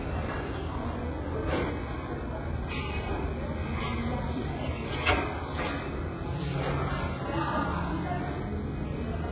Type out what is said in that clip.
(no speech)